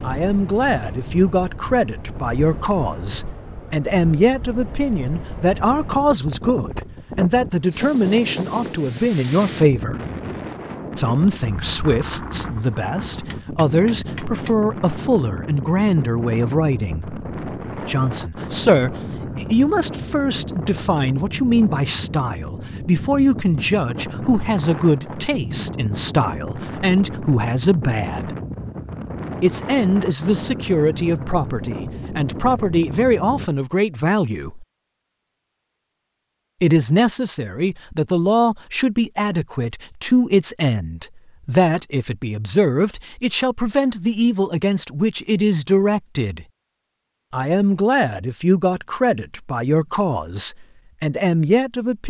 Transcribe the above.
I am glad if you got credit by your cause, and am yet of opinion that our cause was good, and that the determination ought to have been in your favor. Some think Swift's the best, others prefer a fuller and grander way of writing. Johnson: Sir, you must first define what you mean by style, before you can judge who has a good taste in style, and who has a bad. Its end is the security of property, and property very often of great value. It is necessary that the law should be adequate to its end, that, if it be observed, it shall prevent the evil against which it is directed. I am glad if you got credit by your cause, and am yet of opinion